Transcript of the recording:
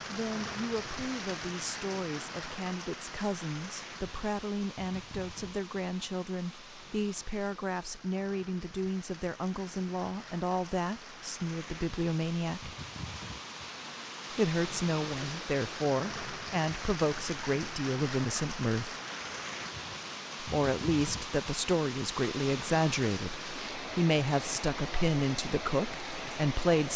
Then you approve of these stories of candidates' cousins, the prattling anecdotes of their grandchildren, these paragraphs narrating the doings of their uncles-in-law, and all that? Sneered the bibliomaniac. It hurts no one, therefore, and provokes a great deal of innocent mirth. Or at least that the story is greatly exaggerated. He may have stuck a pin into the cook, and played